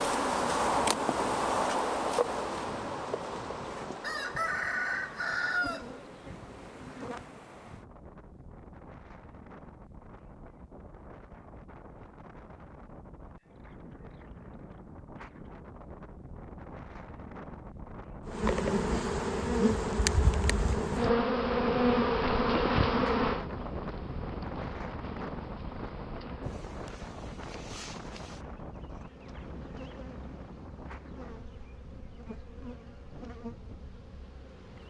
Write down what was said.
(no speech)